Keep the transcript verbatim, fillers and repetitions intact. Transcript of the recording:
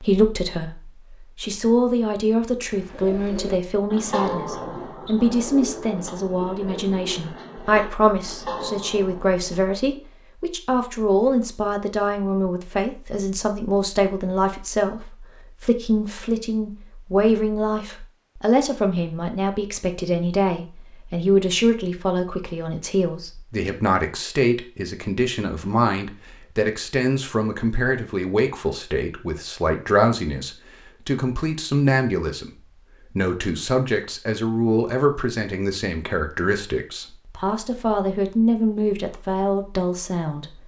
He looked at her. She saw the idea of the truth glimmer into their filmy sadness, and be dismissed thence as a wild imagination. "I promise," said she with grave severity, which after all inspired the dying woman with faith as in something more stable than life itself, flicking, flitting, wavering life. A letter from him might now be expected any day, and he would assuredly follow quickly on its heels. The hypnotic state is a condition of mind that extends from a comparatively wakeful state with slight drowsiness to complete somnambulism, no two subjects as a rule ever presenting the same characteristics. Past a father who had never moved at the veiled, dull sound,